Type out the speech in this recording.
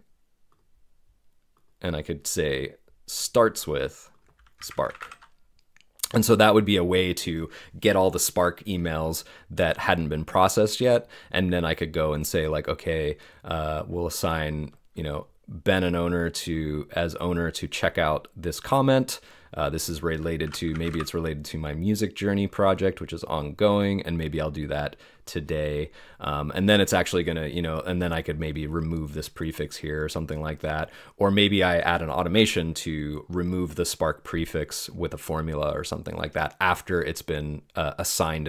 And I could say starts with Spark. And so that would be a way to get all the Spark emails that hadn't been processed yet. And then I could go and say like, okay, we'll assign, you know, Ben an owner as owner to check out this comment. This is related to, maybe it's related to my music journey project, which is ongoing, and maybe I'll do that today. And then it's actually gonna, you know, and then I could maybe remove this prefix here or something like that. Or maybe I add an automation to remove the Spark prefix with a formula or something like that after it's been assigned